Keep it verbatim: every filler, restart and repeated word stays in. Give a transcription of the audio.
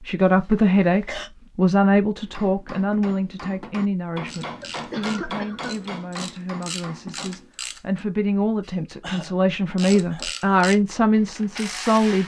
She got up with a headache, was unable to talk and unwilling to take any nourishment, giving pain every moment to her mother and sisters, and forbidding all attempts at consolation from either, are in some instances solely